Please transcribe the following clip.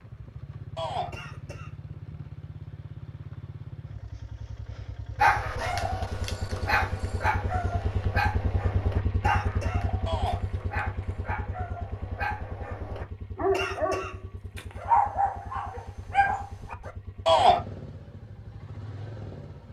(no speech)